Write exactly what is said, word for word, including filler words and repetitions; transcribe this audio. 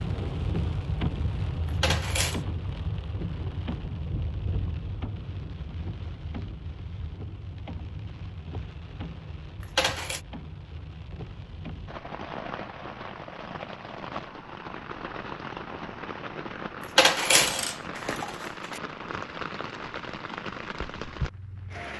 (no speech)